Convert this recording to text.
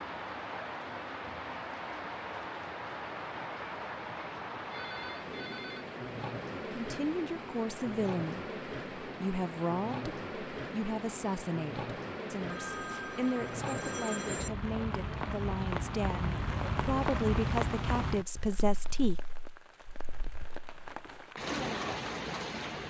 Continued your course of villainy. You have robbed, you have assassinated. Listeners, in their expected language, have named it the Lion's Den, probably because the captives possess teeth.